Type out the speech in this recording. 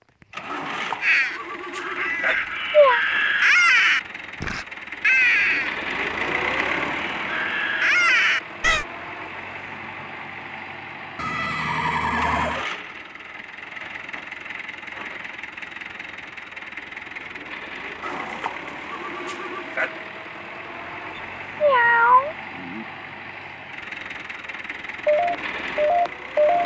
(no speech)